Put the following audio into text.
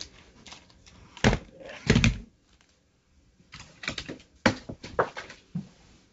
(no speech)